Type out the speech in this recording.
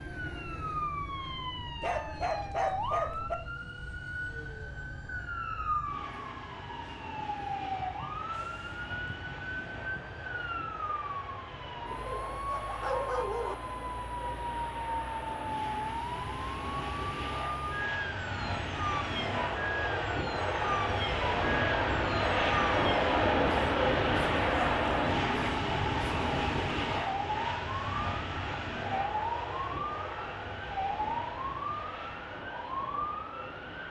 (no speech)